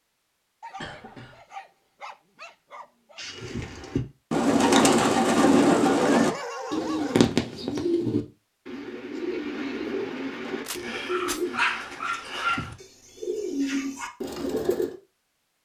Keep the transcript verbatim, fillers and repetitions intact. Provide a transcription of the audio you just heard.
(no speech)